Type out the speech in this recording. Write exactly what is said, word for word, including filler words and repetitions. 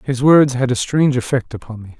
His words had a strange effect upon me.